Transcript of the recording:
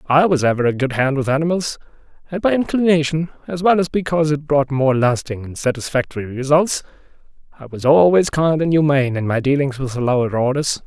I was ever a good hand with animals, and by inclination, as well as because it brought more lasting and satisfactory results, I was always kind and humane in my dealings with the lower orders.